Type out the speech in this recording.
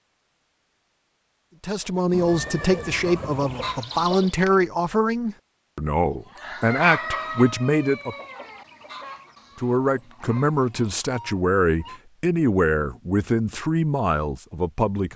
testimonials to take the shape of a voluntary offering? No, an act which made it to erect commemorative statuary anywhere within 3 miles of a public